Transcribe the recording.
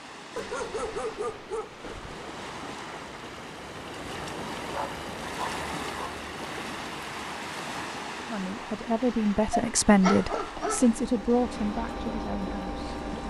Money had ever been better expended since it had brought him back to his own house.